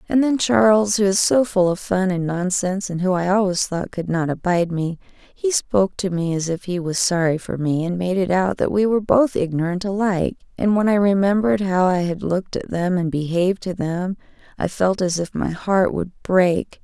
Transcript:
And then Charles, who is so full of fun and nonsense, and who I always thought could not abide me, he spoke to me as if he was sorry for me, and made it out that we were both ignorant alike. And when I remembered how I had looked at them and behaved to them, I felt as if my heart would break.